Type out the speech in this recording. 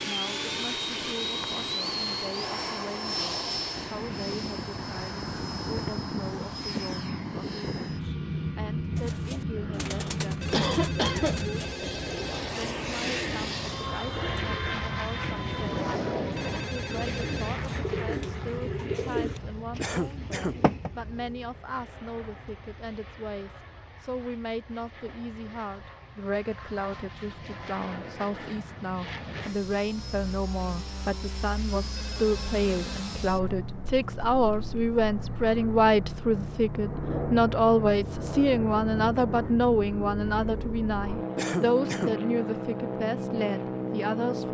Now it must be through the puzzle and day of the rainbow how they had the time overflow of the yawning other rooms, and that Egil had left them to contemplate the picture. When quiet sounds of stifling knock in the hall subsided, when the thought of a friend stirred the chimes in one's own breast. But many of us know the thicket and its ways, so we made not the easy heart. The ragged cloud had drifted down southeast now, and the rain fell no more, but the sun was still pale and clouded. 6 hours we went spreading wide through the thicket, not always seeing one another but knowing one another to be nigh. Those that knew the thicket best led, the others